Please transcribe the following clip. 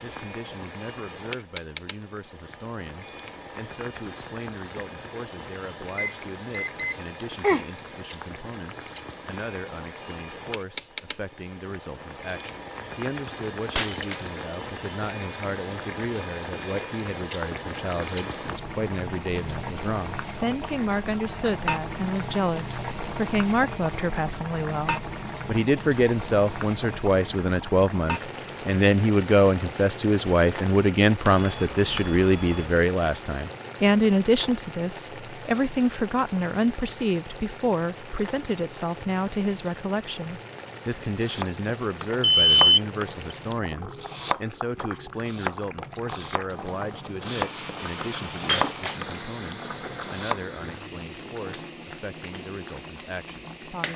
This condition was never observed by the universal historians, and so to explain the resultant forces they are obliged to admit, in addition to the insufficient components, another unexplained force affecting the resultant action. He understood what she was weeping about, but could not in his heart at once agree with her that what he had regarded from childhood as quite an everyday event was wrong. Then King Mark understood that, and was jealous, for King Mark loved her passingly well. But he did forget himself once or twice within a 12-month, and then he would go and confess to his wife, and would again promise that this should really be the very last time. And in addition to this, everything forgotten or unperceived before presented itself now to his recollection. This condition is never observed by the universal historians, and so to explain the resultant forces they are obliged to admit, in addition to the insufficient components, another unexplained force affecting the resultant action.